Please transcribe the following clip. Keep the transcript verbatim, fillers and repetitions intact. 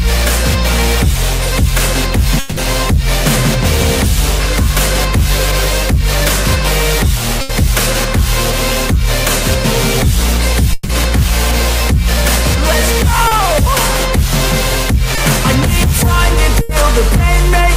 (no speech)